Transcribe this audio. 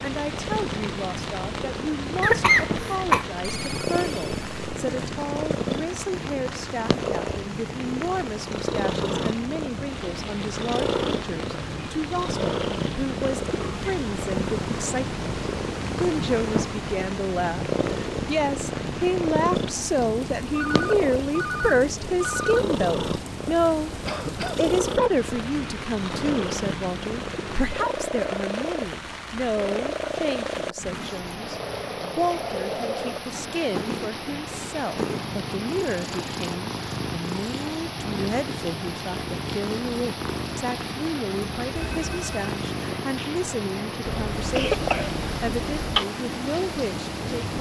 And I tell you, Rostov, that you must apologize to Colonel, said a tall, grizzly-haired staff captain with enormous mustaches and many wrinkles on his large features, to Rostov, who was crimson with excitement. Then Jonas began to laugh. Yes, he laughed so that he nearly burst his skin belt. No, it is better for you to come too, said Walter. Perhaps there are many. No, thank you, said Jonas. Walter can keep the skin for himself. But the nearer he came, the more dreadful he thought that Billy Whip sat gloomily biting his mustache and listening to the conversation, evidently with no wish to take